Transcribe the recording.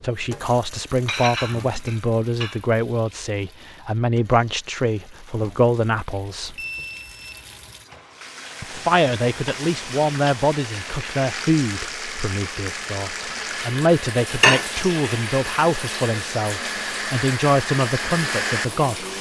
So she caused to spring forth on the western borders of the Great World Sea, a many-branched tree full of golden apples. Fire, they could at least warm their bodies and cook their food, Prometheus thought, and later they could make tools and build houses for themselves, and enjoy some of the comforts of the god.